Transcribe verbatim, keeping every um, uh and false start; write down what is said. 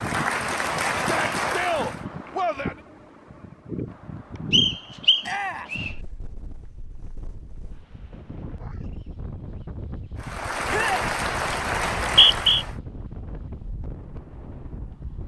Stand still! Well then...